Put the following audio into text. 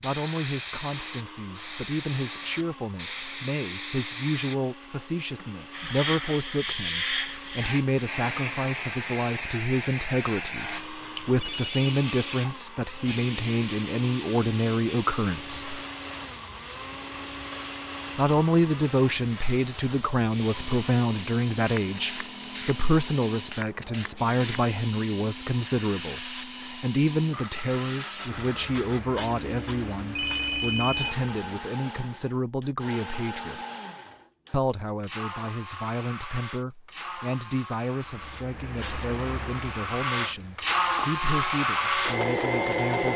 Not only his constancy, but even his cheerfulness, nay, his usual facetiousness, never forsook him, and he made a sacrifice of his life to his integrity, with the same indifference that he maintained in any ordinary occurrence. Not only the devotion paid to the crown was profound during that age, the personal respect inspired by Henry was considerable, and even the terrors with which he overawed everyone were not attended with any considerable degree of hatred. Held, however, by his violent temper, and desirous of striking a terror into the whole nation, he proceeded by making examples